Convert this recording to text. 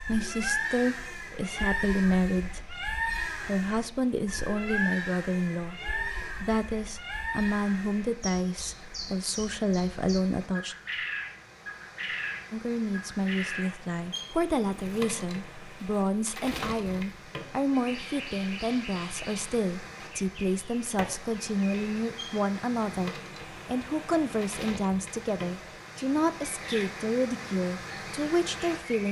My sister is happily married. Her husband is only my brother-in-law. That is, a man whom the ties of social life alone attach. Longer needs my useless life. For the latter reason, bronze and iron are more fitting than brass or steel. They place themselves continually near one another, and who converse and dance together do not escape the ridicule to which their feelings